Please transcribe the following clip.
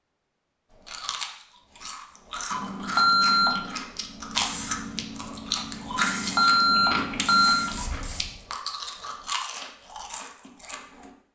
(no speech)